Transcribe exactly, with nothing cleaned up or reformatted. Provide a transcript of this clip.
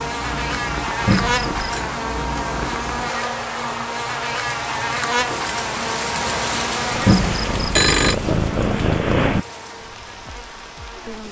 (no speech)